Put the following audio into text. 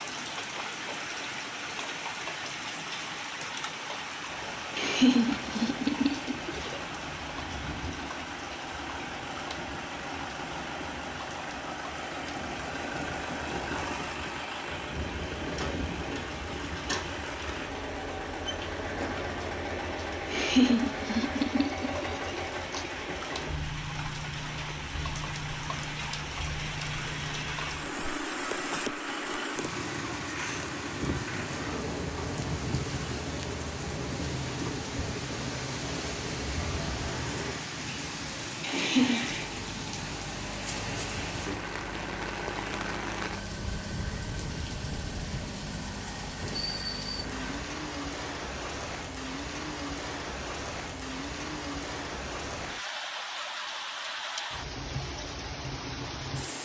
(no speech)